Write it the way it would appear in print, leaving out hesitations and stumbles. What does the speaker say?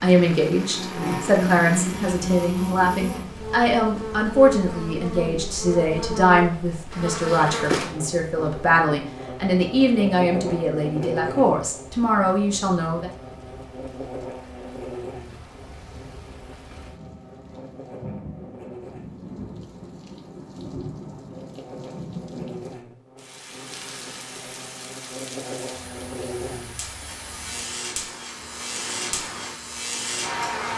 I am engaged, said Clarence, hesitating and laughing. I am unfortunately engaged today to dine with Mr. Rochford and Sir Philip Baddely, and in the evening I am to be at Lady Delacour's. Tomorrow you shall know that...